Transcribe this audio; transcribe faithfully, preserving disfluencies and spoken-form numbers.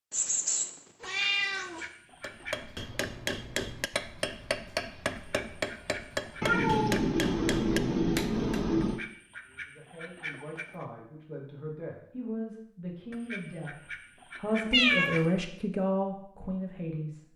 Which led to her death. He was the king of death, husband of Ereshkigal, queen of Hades.